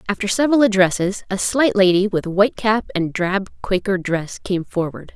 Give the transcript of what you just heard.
After several addresses, a slight lady with white cap and drab Quaker dress came forward.